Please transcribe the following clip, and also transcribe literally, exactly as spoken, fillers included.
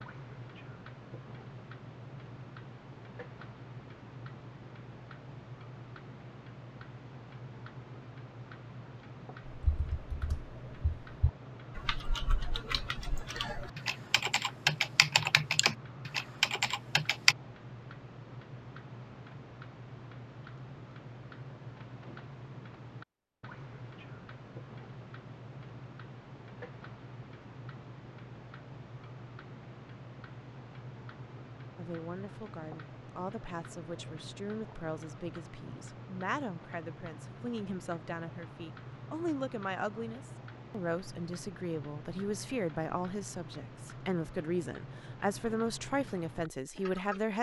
A wonderful garden, all the paths of which were strewn with pearls as big as peas. "Madam," cried the prince, flinging himself down at her feet, "only look at my ugliness." Morose and disagreeable, that he was feared by all his subjects, and with good reason. As for the most trifling offences, he would have their heads